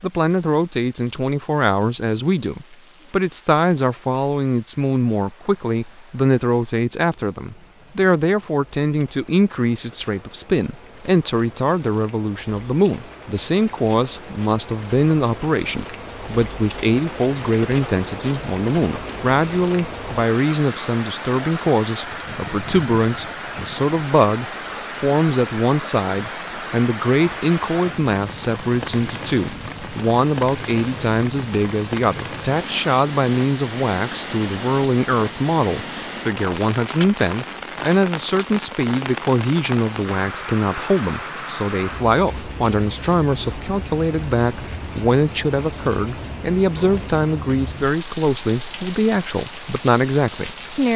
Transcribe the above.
The planet rotates in 24 hours as we do, but its tides are following its moon more quickly than it rotates after them. They are therefore tending to increase its rate of spin, and to retard the revolution of the moon. The same cause must have been in operation, but with 80-fold greater intensity on the moon. Gradually, by reason of some disturbing causes, a protuberance, a sort of bud, forms at one side, and the great inchoate mass separates into two, one about 80 times as big as the other. Tack shot by means of wax to the whirling Earth model, figure 110, and at a certain speed the cohesion of the wax cannot hold them, so they fly off. Modern astronomers have calculated back when it should have occurred, and the observed time agrees very closely with the actual, but not exactly.